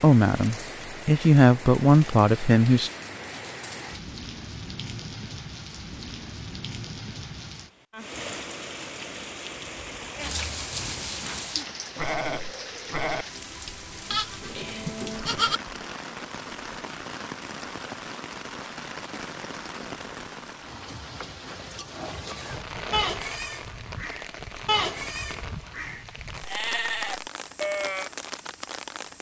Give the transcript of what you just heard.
Oh, madam, if you have but one thought of him who